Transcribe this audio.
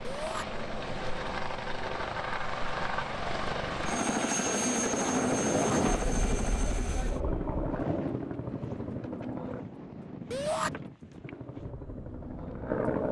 (no speech)